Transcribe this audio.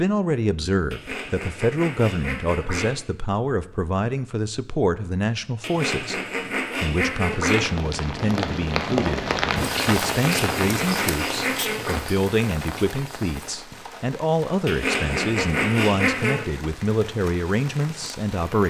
been already observed that the federal government ought to possess the power of providing for the support of the national forces, in which proposition was intended to be included the expense of raising troops, of building and equipping fleets, and all other expenses in any wise connected with military arrangements and operations.